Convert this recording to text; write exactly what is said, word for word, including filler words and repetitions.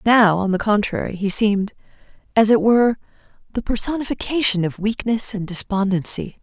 Now, on the contrary, he seemed, as it were, the personification of weakness and despondency.